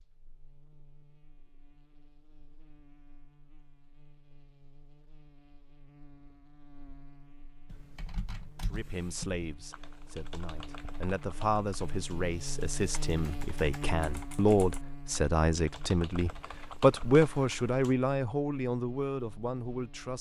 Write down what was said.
Rip him slaves, said the knight, and let the fathers of his race assist him if they can. Lord, said Isaac timidly, but wherefore should I rely wholly on the word of one who will trust